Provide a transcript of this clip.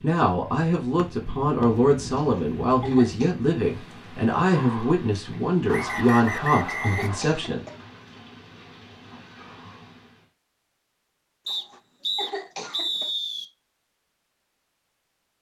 Now I have looked upon our Lord Solomon while he was yet living, and I have witnessed wonders beyond count in conception.